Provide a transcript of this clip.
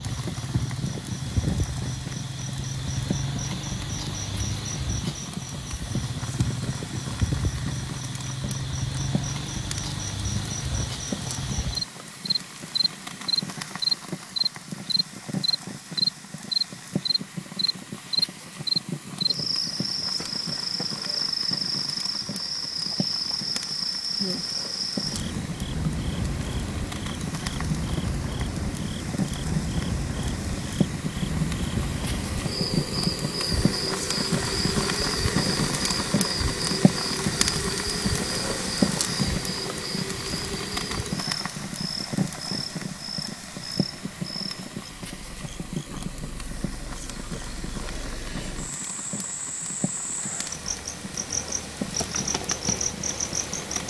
(no speech)